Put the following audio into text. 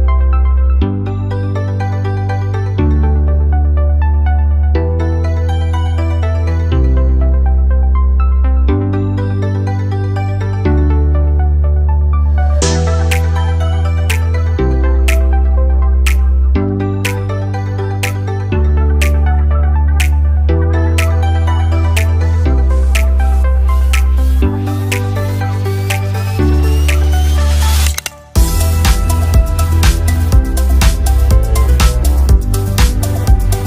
(no speech)